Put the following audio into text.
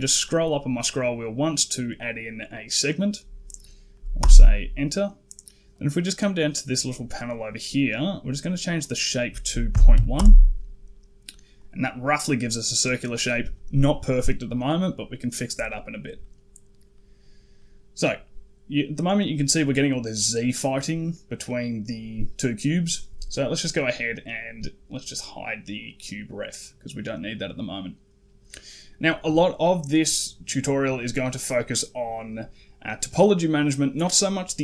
Just scroll up on my scroll wheel once to add in a segment. We'll say enter. And if we just come down to this little panel over here, we're just going to change the shape to 0.1. And that roughly gives us a circular shape. Not perfect at the moment, but we can fix that up in a bit. So, at the moment you can see we're getting all this Z fighting between the two cubes. So let's just go ahead and let's just hide the cube ref, because we don't need that at the moment. Now, a lot of this tutorial is going to focus on topology management, not so much the